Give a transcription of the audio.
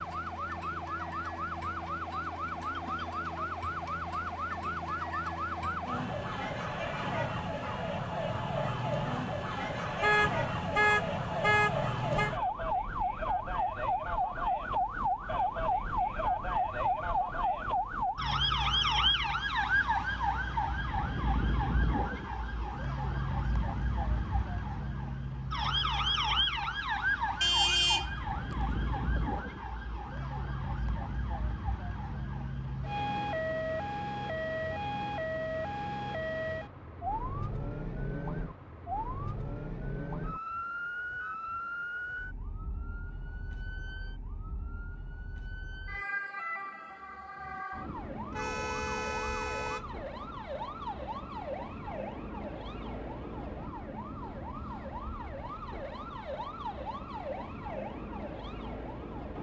(no speech)